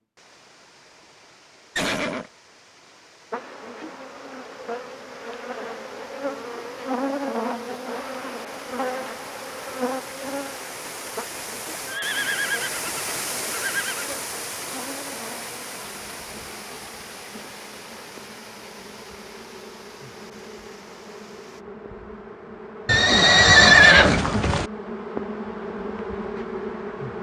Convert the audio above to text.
(no speech)